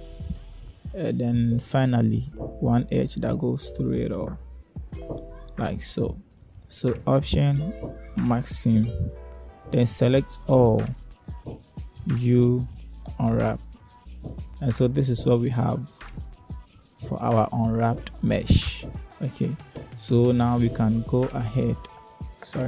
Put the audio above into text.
and then finally one edge that goes through it all, like so. So option maxim, then select all, you unwrap, and so this is what we have for our unwrapped mesh. Okay, so now we can go ahead,